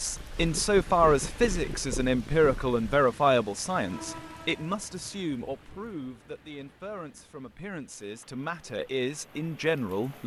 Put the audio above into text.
Insofar as physics is an empirical and verifiable science, it must assume or prove that the inference from appearances to matter is, in general,